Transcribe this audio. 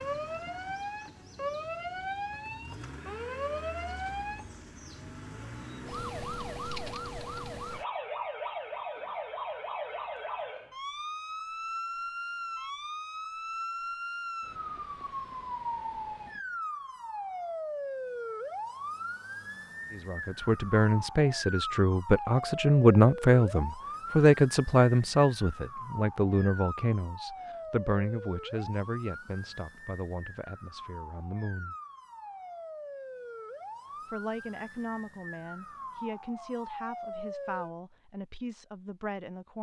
These rockets were to burn in space, it is true, but oxygen would not fail them, for they could supply themselves with it, like the lunar volcanoes, the burning of which has never yet been stopped by the want of atmosphere around the moon. For like an economical man, he had concealed half of his fowl and a piece of the bread in the corner.